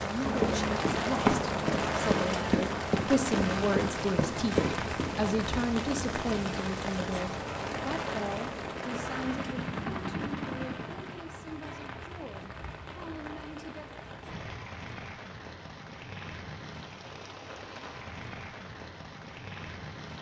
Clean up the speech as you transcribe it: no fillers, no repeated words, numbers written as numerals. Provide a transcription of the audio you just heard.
Another patient is lost, said the doctor, hissing the words through his teeth, as he turned disappointedly from the door. That bell was scientific culture. They were blinking symbols of joy, calling men to get